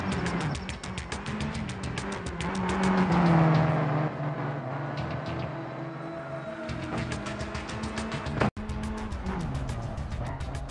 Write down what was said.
(no speech)